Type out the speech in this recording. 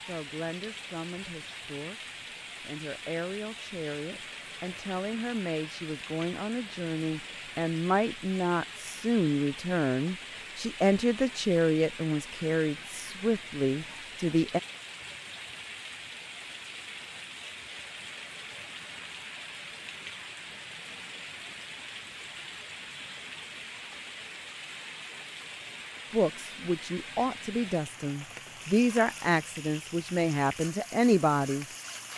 So Glenda summoned her stork and her aerial chariot, and telling her maid she was going on a journey and might not soon return, she entered the chariot and was carried swiftly to the end. Books which you ought to be dusting. These are accidents which may happen to anybody.